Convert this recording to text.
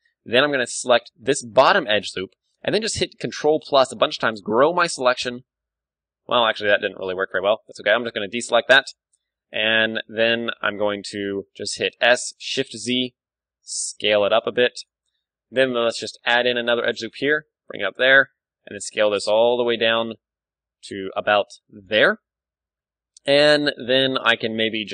Then I'm going to select this bottom edge loop, and then just hit Control+ a bunch of times, grow my selection. Well, actually, that didn't really work very well. That's okay. I'm just going to deselect that. And then I'm going to just hit S, Shift Z, scale it up a bit. Then let's just add in another edge loop here, bring it up there, and then scale this all the way down to about there. And then I can maybe